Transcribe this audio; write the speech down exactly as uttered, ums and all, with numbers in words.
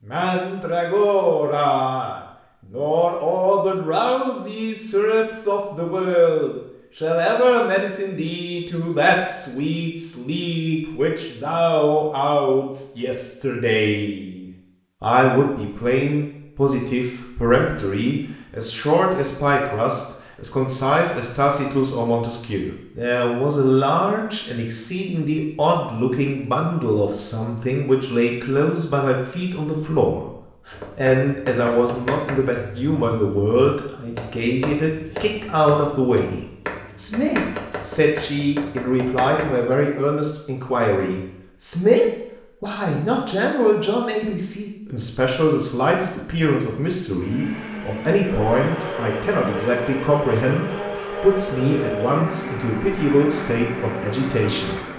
Mandragora, nor all the drowsy syrups of the world shall ever medicine thee to that sweet sleep which thou ought'st yesterday." I would be plain, positive, peremptory, as short as pie crust, as concise as Tacitus or Montesquieu. There was a large and exceedingly odd-looking bundle of something which lay close by my feet on the floor, and as I was not in the best humor in the world, I gave it a kick out of the way. "Smith," said she, in reply to my very earnest inquiry. "Smith? Why, not General John A B C?" In special the slightest appearance of mystery, of any point I cannot exactly comprehend, puts me at once into a pitiable state of agitation.